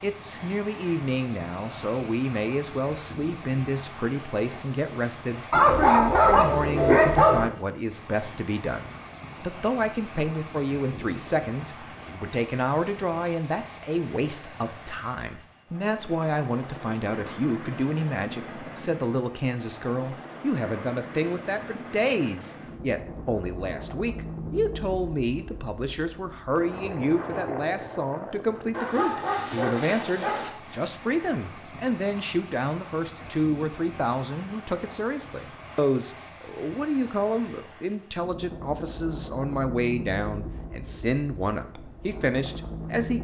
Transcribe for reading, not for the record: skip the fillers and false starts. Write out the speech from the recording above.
It's nearly evening now, so we may as well sleep in this pretty place and get rested. Perhaps in the morning we can decide what is best to be done. But though I can paint it for you in 3 seconds, it would take an hour to dry, and that's a waste of time. And that's why I wanted to find out if you could do any magic," said the little Kansas girl. "You haven't done a thing with that for days. Yet only last week you told me the publishers were hurrying you for that last song to complete the group. You would have answered, just free them, and then shoot down the first 2,000 or 3,000 who took it seriously. Those, what do you call them, intelligent offices on my way down, and send one up," he finished as he